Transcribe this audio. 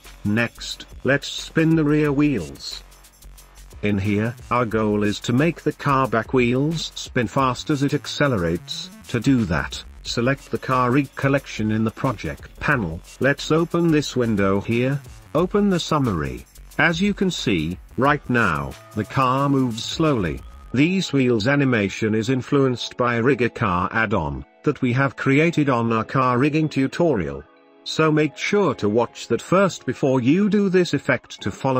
Next, let's spin the rear wheels. In here, our goal is to make the car back wheels spin fast as it accelerates. To do that, select the car rig collection in the project panel. Let's open this window here, open the summary. As you can see, right now, the car moves slowly. These wheels animation is influenced by a Rigger Car add-on that we have created on our car rigging tutorial. So make sure to watch that first before you do this effect to follow